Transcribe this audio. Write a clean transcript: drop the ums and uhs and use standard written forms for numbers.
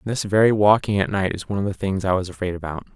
This very walking at night is one of the things I was afraid about.